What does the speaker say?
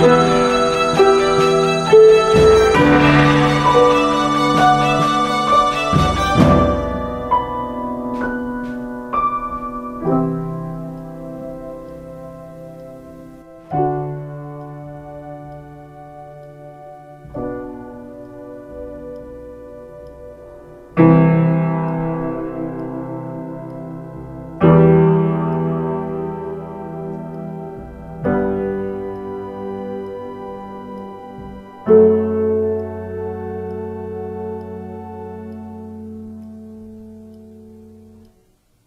(no speech)